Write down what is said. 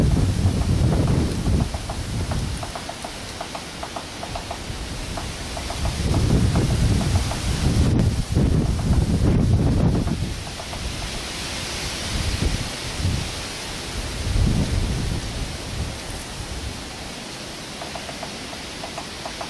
(no speech)